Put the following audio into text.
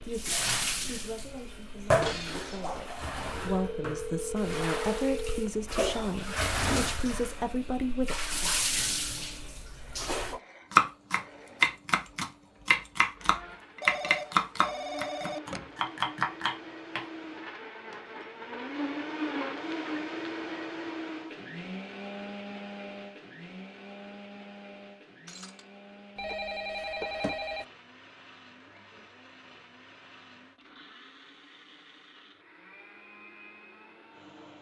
Welcomes the sun wherever it pleases to shine, which pleases everybody with it.